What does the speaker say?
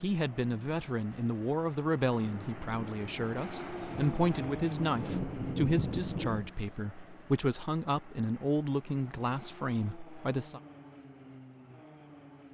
He had been a veteran in the War of the Rebellion, he proudly assured us, and pointed with his knife to his discharge paper, which was hung up in an old-looking glass frame by the side.